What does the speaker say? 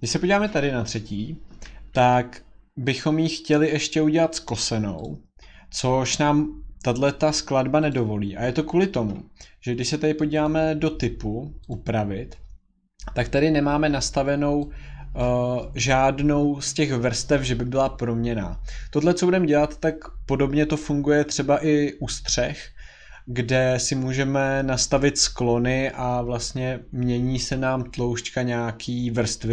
Když se podíváme tady na třetí, tak bychom ji chtěli ještě udělat skosenou, což nám tato skladba nedovolí. A je to kvůli tomu, že když se tady podíváme do typu upravit, tak tady nemáme nastavenou žádnou z těch vrstev, že by byla proměnná. Tohle, co budeme dělat, tak podobně to funguje třeba i u střech, kde si můžeme nastavit sklony a vlastně mění se nám tloušťka nějaký vrstvy